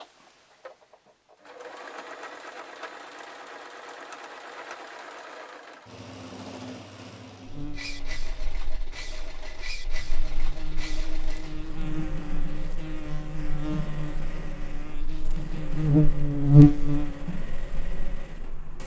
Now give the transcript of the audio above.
(no speech)